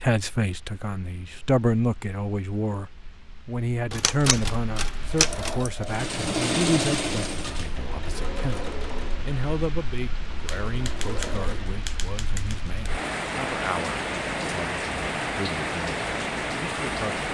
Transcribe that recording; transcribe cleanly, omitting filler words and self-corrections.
Tad's face took on the stubborn look it always wore when he had determined upon a certain course of action. He was expected to take the opposite turn, and held up a big, glaring postcard which was in his mail. Another hour.